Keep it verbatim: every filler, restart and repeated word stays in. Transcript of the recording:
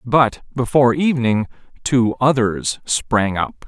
But before evening, two others sprang up.